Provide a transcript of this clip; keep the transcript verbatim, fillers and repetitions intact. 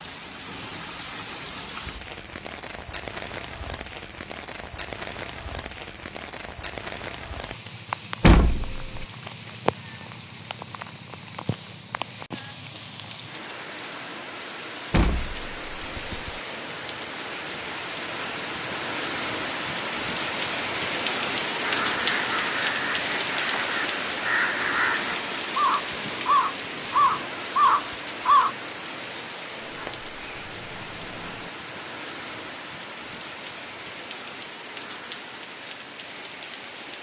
(no speech)